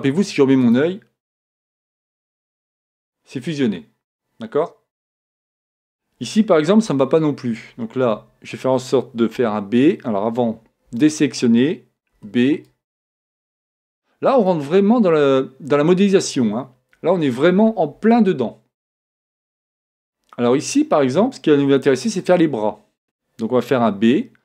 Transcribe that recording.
Rappelez-vous, si je remets mon œil, c'est fusionné. D'accord? Ici, par exemple, ça ne me va pas non plus. Donc là, je vais faire en sorte de faire un B. Alors avant, désélectionner, B. Là, on rentre vraiment dans la modélisation. Hein. Là, on est vraiment en plein dedans. Alors ici, par exemple, ce qui va nous intéresser, c'est faire les bras. Donc on va faire un B.